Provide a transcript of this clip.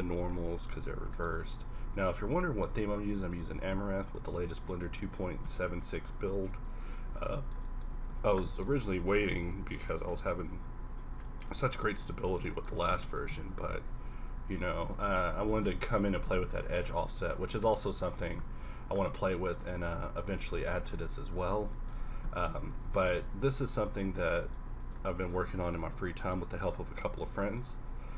normals because they're reversed. Now, if you're wondering what theme I'm using Amaranth with the latest Blender 2.76 build. I was originally waiting because I was having such great stability with the last version, but you know, I wanted to come in and play with that edge offset, which is also something I want to play with and eventually add to this as well. But this is something that I've been working on in my free time with the help of a couple of friends.